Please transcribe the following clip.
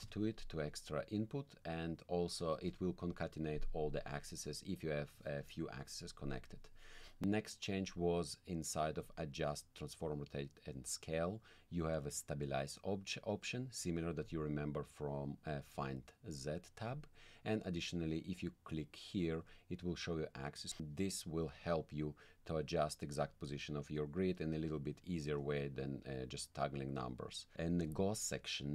to it to extra input, and also it will concatenate all the accesses if you have a few accesses connected. Next change was inside of adjust, transform, rotate and scale. You have a stabilize option, similar that you remember from Find Z tab. And additionally, if you click here, it will show you axis. This will help you to adjust exact position of your grid in a little bit easier way than just toggling numbers. In the gauss section,